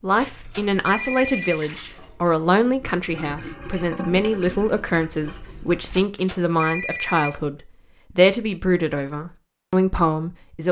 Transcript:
Life in an isolated village or a lonely country house presents many little occurrences which sink into the mind of childhood, there to be brooded over. The following poem is